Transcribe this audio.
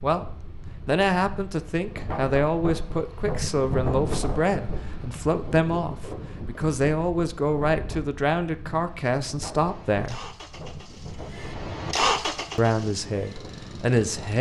Well, then I happened to think how they always put quicksilver in loaves of bread and float them off, because they always go right to the drowned carcass and stop there. Around his head, and his head